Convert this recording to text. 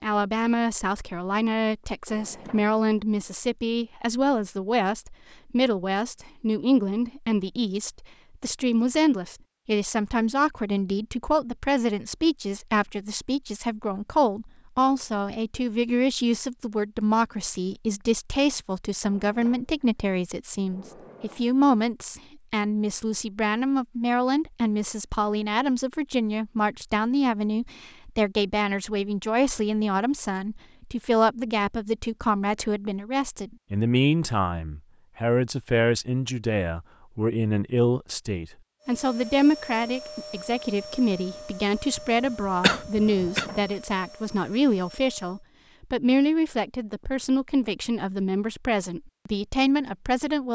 Alabama, South Carolina, Texas, Maryland, Mississippi, as well as the West, Middle West, New England, and the East, the stream was endless. It is sometimes awkward indeed to quote the president's speeches after the speeches have grown cold. Also, a too vigorous use of the word democracy is distasteful to some government dignitaries, it seems. A few moments, and Miss Lucy Branham of Maryland and Mrs. Pauline Adams of Virginia marched down the avenue, their gay banners waving joyously in the autumn sun, to fill up the gap of the two comrades who had been arrested. In the meantime, Herod's affairs in Judea were in an ill state. And so the Democratic Executive Committee began to spread abroad the news that its act was not really official, but merely reflected the personal conviction of the members present. The attainment of President